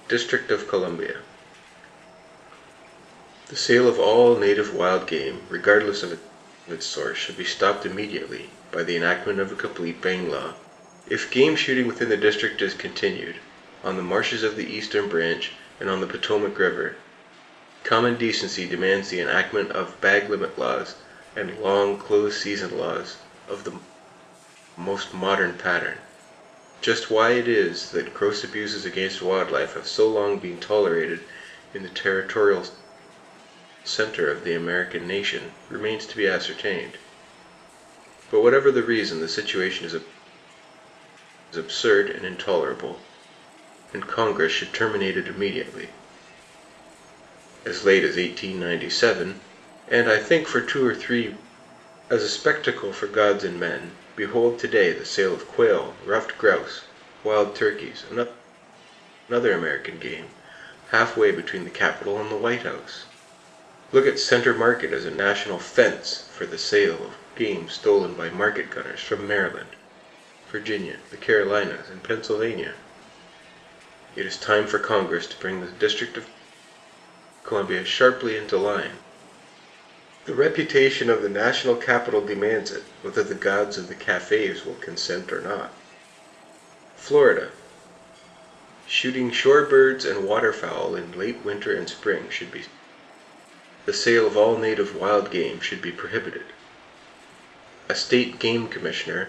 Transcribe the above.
District of Columbia. The sale of all native wild game, regardless of its source, should be stopped immediately by the enactment of a complete Bayne law. If game shooting within the district is continued, on the marshes of the Eastern Branch and on the Potomac River, common decency demands the enactment of bag limit laws and long closed season laws of the most modern pattern. Just why it is that gross abuses against wildlife have so long been tolerated in the territorial center of the American nation remains to be ascertained. But whatever the reason, the situation is absurd and intolerable, and Congress should terminate it immediately. As late as 1897, and I think for 2 or 3, as a spectacle for gods and men, behold today the sale of quail, ruffed grouse, wild turkeys, and another American game, halfway between the Capitol and the White House. Look at Center Market as a national fence for the sale of game stolen by market gunners from Maryland, Virginia, the Carolinas, and Pennsylvania. It is time for Congress to bring the District of Columbia sharply into line. The reputation of the national capital demands it, whether the gods of the cafes will consent or not. Florida. Shooting shorebirds and waterfowl in late winter and spring should be. The sale of all native wild game should be prohibited. A state game commissioner